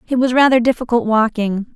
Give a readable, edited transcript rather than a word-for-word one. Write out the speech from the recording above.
It was rather difficult walking.